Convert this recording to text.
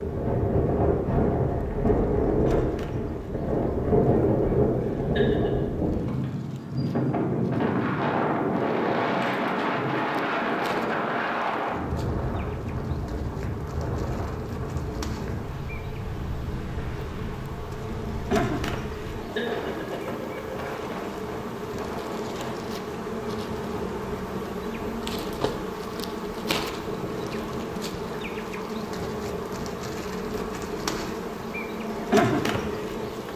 (no speech)